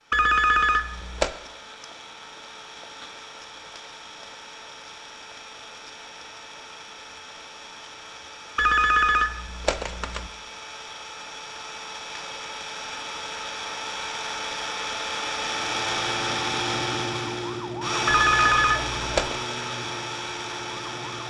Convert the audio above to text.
(no speech)